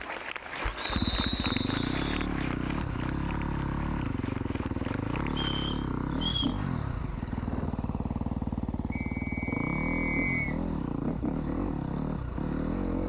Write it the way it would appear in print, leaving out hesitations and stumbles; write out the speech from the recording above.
(no speech)